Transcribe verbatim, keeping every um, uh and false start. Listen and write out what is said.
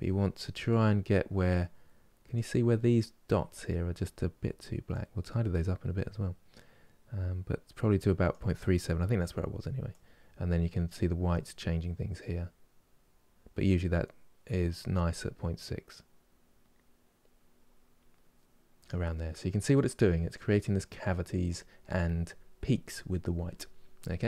but you want to try and get where, can you see where these dots here are just a bit too black? We'll tidy those up in a bit as well, um, but probably to about zero point three seven. I think that's where it was anyway. And then you can see the whites changing things here, but usually that is nice at zero point six, around there. So you can see what it's doing. It's creating this cavities and peaks with the white. Okay.